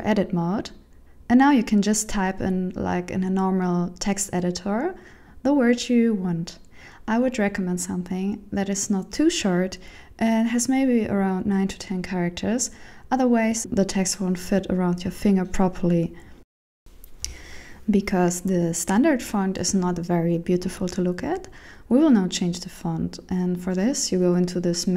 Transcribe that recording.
edit mode. And now you can just type in, like in a normal text editor, the words you want. I would recommend something that is not too short and has maybe around 9 to 10 characters. Otherwise, the text won't fit around your finger properly. Because the standard font is not very beautiful to look at, we will now change the font. And for this, you go into this